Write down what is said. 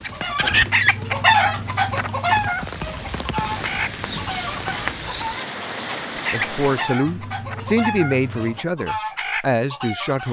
The four salons seem to be made for each other, as do Chateau